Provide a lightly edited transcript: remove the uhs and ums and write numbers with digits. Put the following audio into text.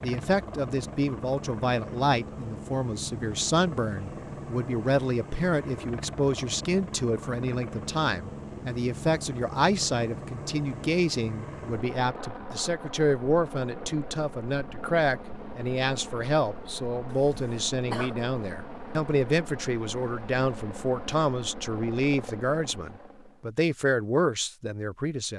The effect of this beam of ultraviolet light in the form of severe sunburn would be readily apparent if you expose your skin to it for any length of time, and the effects on your eyesight of continued gazing would be apt to. The Secretary of War found it too tough a nut to crack, and he asked for help, so Bolton is sending me down there. A company of infantry was ordered down from Fort Thomas to relieve the guardsmen, but they fared worse than their predecessors.